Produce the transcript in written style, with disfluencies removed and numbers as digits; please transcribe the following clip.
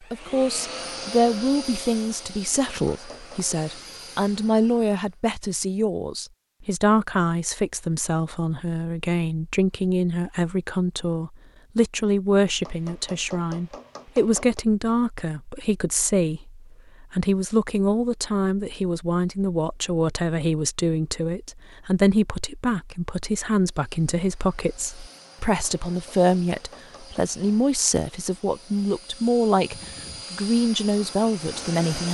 "Of course, there will be things to be settled," he said, "and my lawyer had better see yours." His dark eyes fixed themselves on her again, drinking in her every contour, literally worshipping at her shrine. It was getting darker, but he could see, and he was looking all the time that he was winding the watch or whatever he was doing to it, and then he put it back and put his hands back into his pockets. Pressed upon the firm yet pleasantly moist surface of what looked more like green Genoese velvet than anything